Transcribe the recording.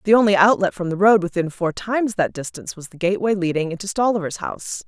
The only outlet from the road within 4 times that distance was the gateway leading into Stolliver's house.